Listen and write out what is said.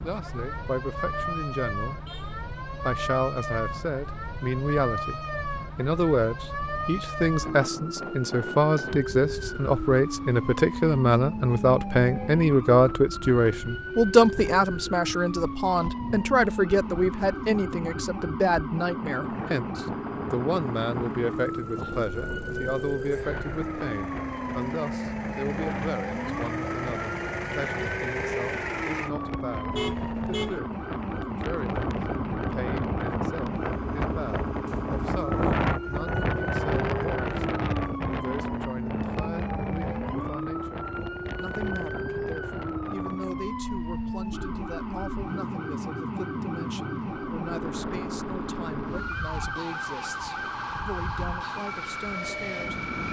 Lastly, by reflection in general, I shall, as I have said, mean reality. In other words, each thing's essence insofar as it exists and operates in a particular manner and without paying any regard to its duration. We'll dump the atom smasher into the pond and try to forget that we've had anything except a bad nightmare. Hence, the one man will be affected with pleasure, the other will be affected with pain, and thus they will be at variance one with another. Pleasure in itself is not bad, it is good. Contrariwise, pain in itself is bad. Of such, none can excel or exceed those which are in entire agreement with our nature. Nothing mattered, therefore, even though they too were plunged into that awful nothingness of the fifth dimension, where neither space nor time recognizably exists. Void down a flight of stone stairs,